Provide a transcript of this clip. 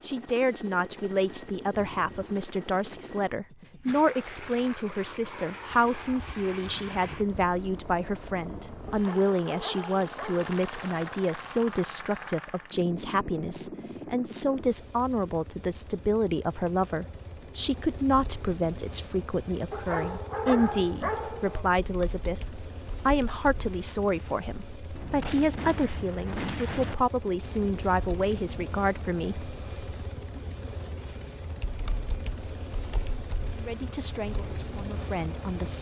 She dared not relate the other half of Mr. Darcy's letter, nor explain to her sister how sincerely she had been valued by her friend, unwilling as she was to admit an idea so destructive of Jane's happiness, and so dishonourable to the stability of her lover. She could not prevent its frequently occurring. "Indeed," replied Elizabeth, "I am heartily sorry for him, but he has other feelings which will probably soon drive away his regard for me." Ready to strangle his former friend on the